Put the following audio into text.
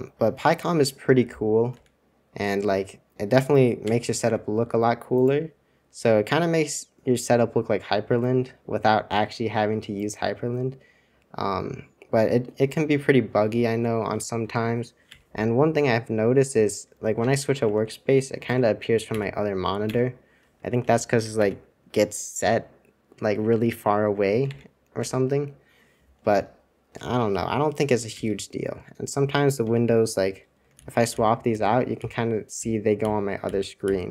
But PyCom is pretty cool, and like it definitely makes your setup look a lot cooler. So it kind of makes your setup look like Hyprland without actually having to use Hyprland. But it can be pretty buggy, I know, on sometimes. And one thing I've noticed is like when I switch a workspace, it kind of appears from my other monitor. I think that's because it like gets set like really far away or something. But I don't know. I don't think it's a huge deal. And sometimes the windows, like if I swap these out, you can kind of see they go on my other screen.